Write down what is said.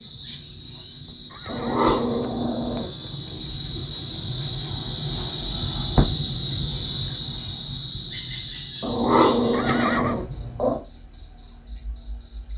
(no speech)